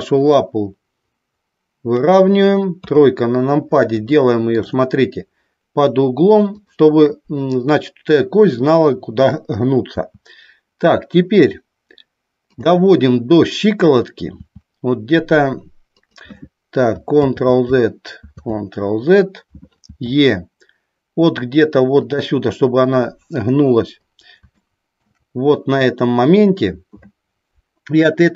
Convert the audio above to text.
лапу выравниваем. Тройка на нампаде, делаем ее, смотрите, под углом, чтобы, значит, эта кость знала, куда гнуться. Так, теперь доводим до щиколотки. Вот где-то, так, Ctrl-Z, Ctrl-Z, E. Вот где-то вот до сюда, чтобы она гнулась. Вот на этом моменте. И от этого